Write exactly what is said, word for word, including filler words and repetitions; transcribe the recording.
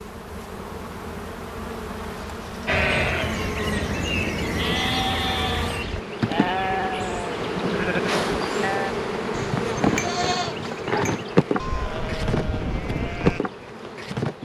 (no speech)